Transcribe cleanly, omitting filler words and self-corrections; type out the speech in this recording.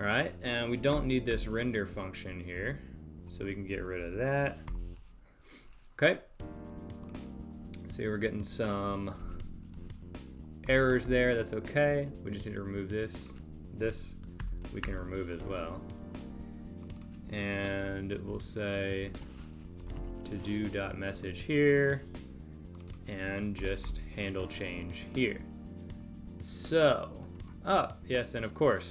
All right, and we don't need this render function here, so we can get rid of that. Okay. See, we're getting some errors there. That's okay. We just need to remove this. This we can remove as well. And we'll say to-do.message here and just handle change here. So, yes, and of course,